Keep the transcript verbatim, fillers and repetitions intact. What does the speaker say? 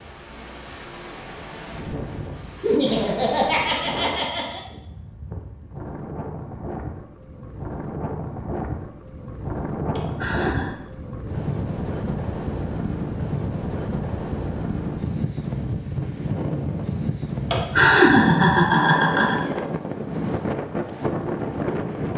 (no speech)